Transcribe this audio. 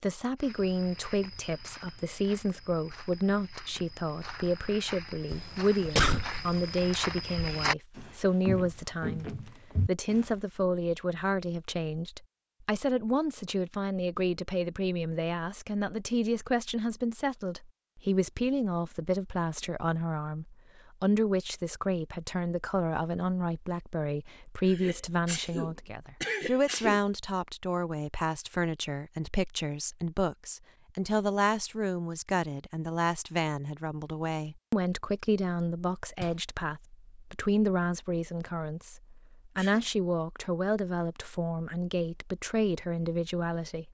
The sappy green twig tips of the season's growth would not, she thought, be appreciably woodier on the day she became a wife, so near was the time. The tints of the foliage would hardly have changed. I said at once that you had finally agreed to pay the premium they ask, and that the tedious question has been settled. He was peeling off the bit of plaster on her arm, under which the scrape had turned the colour of an unripe blackberry previous to vanishing altogether. Through its round-topped doorway passed furniture and pictures and books, until the last room was gutted and the last van had rumbled away. Went quickly down the box-edged path between the raspberries and currants, and as she walked, her well-developed form and gait betrayed her individuality.